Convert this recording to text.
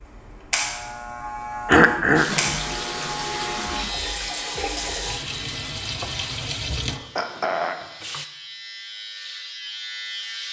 (no speech)